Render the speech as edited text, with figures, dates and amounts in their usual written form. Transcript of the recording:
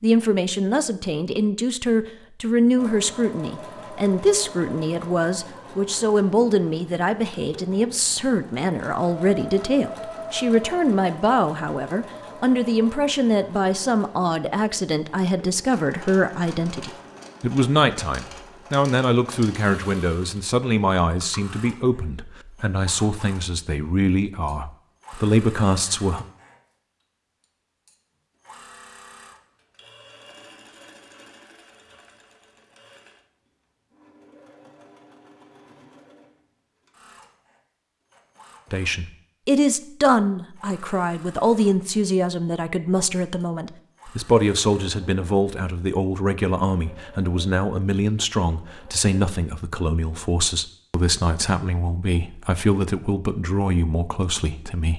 The information thus obtained induced her to renew her scrutiny, and this scrutiny it was which so emboldened me that I behaved in the absurd manner already detailed. She returned my bow, however, under the impression that by some odd accident I had discovered her identity. It was night time. Now and then I looked through the carriage windows, and suddenly my eyes seemed to be opened, and I saw things as they really are. The labor castes were... It is done, I cried with all the enthusiasm that I could muster at the moment. This body of soldiers had been evolved out of the old regular army, and was now 1 million strong, to say nothing of the colonial forces. This night's happening will be, I feel that it will but draw you more closely to me.